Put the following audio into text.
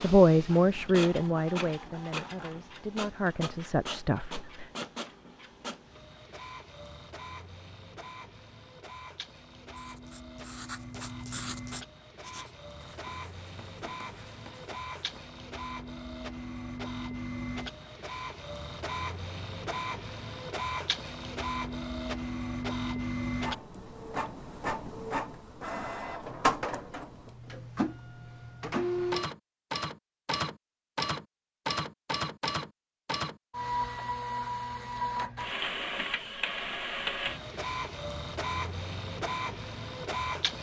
The boys, more shrewd and wide awake than many others, did not hearken to such stuff.